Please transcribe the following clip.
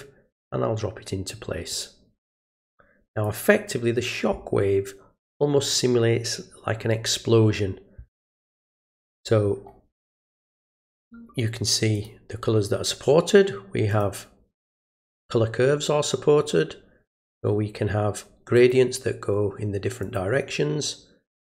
and I'll drop it into place. Now effectively the shock wave almost simulates like an explosion. So you can see the colors that are supported. We have color curves are supported, so we can have gradients that go in the different directions.